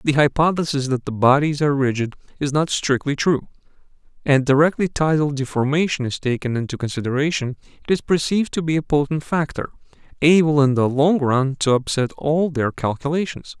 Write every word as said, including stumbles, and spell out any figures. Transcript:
The hypothesis that the bodies are rigid is not strictly true, and directly tidal deformation is taken into consideration, it is perceived to be a potent factor, able in the long run to upset all their calculations.